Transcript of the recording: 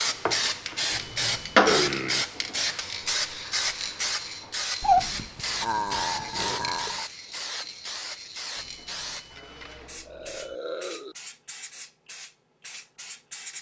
(no speech)